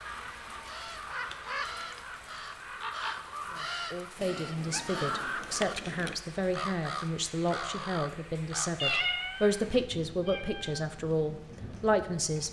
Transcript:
All faded and disfigured, except perhaps the very hair from which the lock she held had been dissevered. Whereas the pictures were but pictures after all, likenesses